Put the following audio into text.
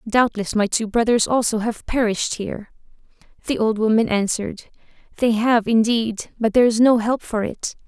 Doubtless my 2 brothers also have perished here." The old woman answered, "They have indeed, but there is no help for it.